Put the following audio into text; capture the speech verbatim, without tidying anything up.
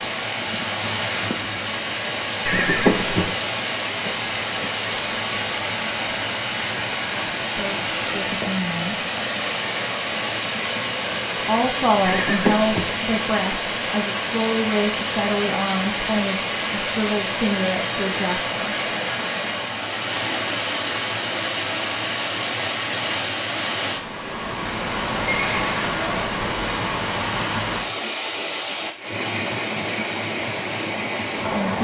All followed, and held their breath as it slowly raised a shadowy arm and pointed a shriveled finger at Sir Jasper.